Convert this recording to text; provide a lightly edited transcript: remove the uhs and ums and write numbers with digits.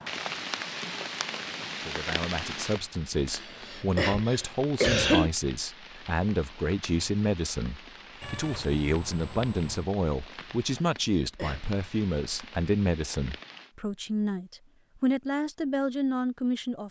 Full of aromatic substances, one of our most wholesome spices, and of great use in medicine. It also yields an abundance of oil, which is much used by perfumers and in medicine. Approaching night, when at last the Belgian non-commissioned